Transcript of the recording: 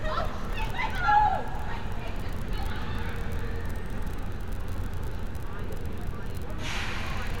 (no speech)